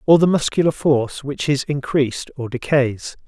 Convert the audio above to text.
or the muscular force which is increased or decays.